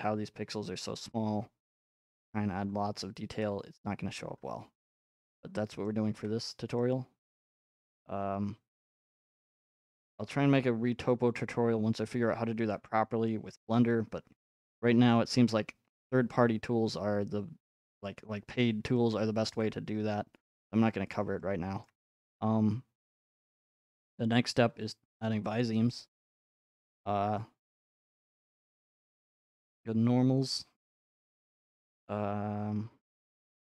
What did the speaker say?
how these pixels are so small, trying to add lots of detail, it's not going to show up well. But that's what we're doing for this tutorial. I'll try and make a retopo tutorial once I figure out how to do that properly with Blender, but right now it seems like third-party tools are the like paid tools are the best way to do that. I'm not going to cover it right now. The next step is adding biseams. Go normals.